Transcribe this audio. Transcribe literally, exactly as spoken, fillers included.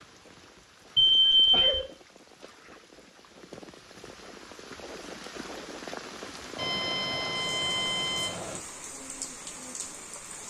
(no speech)